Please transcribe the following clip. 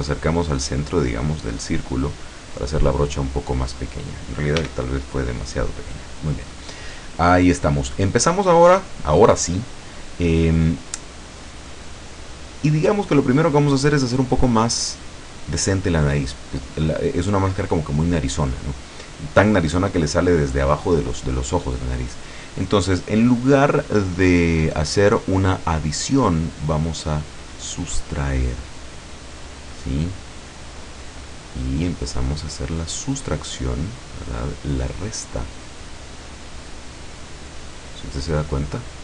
acercamos al centro, digamos, del círculo para hacer la brocha un poco más pequeña. En realidad tal vez fue demasiado pequeña. Muy bien, ahí estamos. Empezamos ahora sí. Y digamos que lo primero que vamos a hacer es hacer un poco más decente la nariz. Es una máscara como que muy narizona, ¿no? Tan narizona que le sale desde abajo de los ojos de la nariz. Entonces, en lugar de hacer una adición, vamos a sustraer, ¿sí? Y empezamos a hacer la sustracción, ¿verdad? La resta. Si usted se da cuenta,